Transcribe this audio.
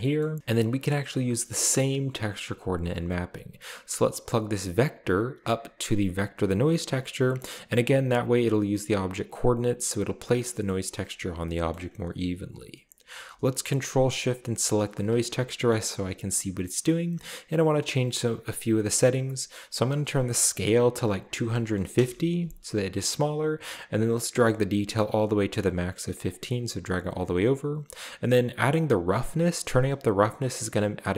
here, and then we can actually use the same texture coordinate in mapping. So let's plug this vector up to the vector of the noise texture, and again that way it'll use the object coordinates, so it'll place the noise texture on the object more evenly. Let's Control Shift and select the noise texture so I can see what it's doing, and I want to change a few of the settings. So I'm going to turn the scale to like 250 so that it is smaller, and then let's drag the detail all the way to the max of 15, so drag it all the way over. And then adding the roughness, turning up the roughness is going to add